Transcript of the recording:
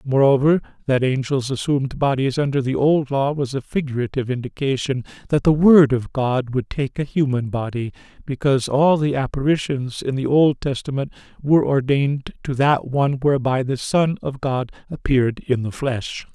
Moreover, that angels assumed bodies under the old law was a figurative indication that the Word of God would take a human body, because all the apparitions in the Old Testament were ordained to that one whereby the Son of God appeared in the flesh.